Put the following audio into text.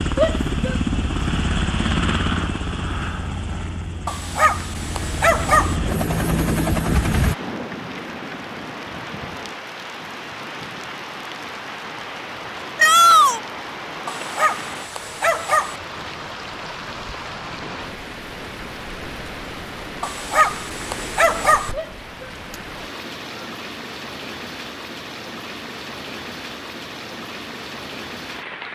(no speech)